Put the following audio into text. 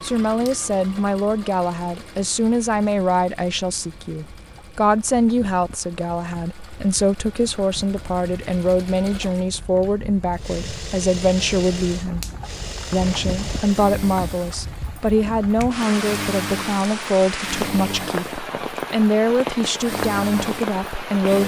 Sir Melias said, "My lord Galahad, as soon as I may ride I shall seek you." "God send you health," said Galahad, and so took his horse and departed, and rode many journeys forward and backward, as adventure would lead him. Adventure, and thought it marvellous, but he had no hunger, but of the crown of gold he took much keep. And therewith he stooped down and took it up, and rode